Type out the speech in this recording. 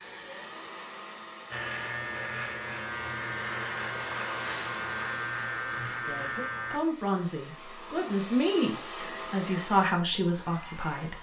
said, "Come, Phronsie. Goodness me!" as he saw how she was occupied.